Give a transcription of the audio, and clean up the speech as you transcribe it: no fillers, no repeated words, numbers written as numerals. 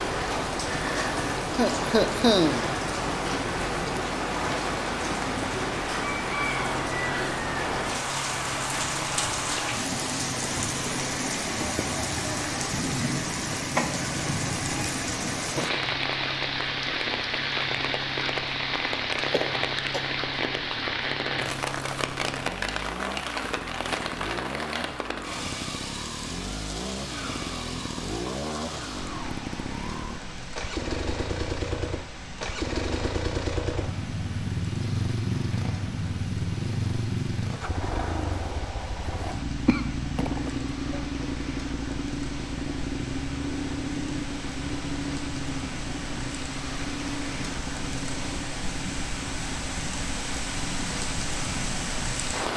(no speech)